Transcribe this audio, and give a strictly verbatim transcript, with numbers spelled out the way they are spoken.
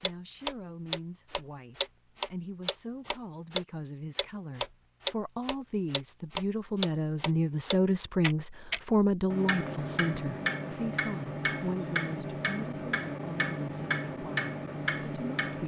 Now Shiro means white, and he was so called because of his color. For all these, the beautiful meadows near the Soda Springs form a delightful center. Feet high, one of the most beautiful of all the Yosemite Park. But to most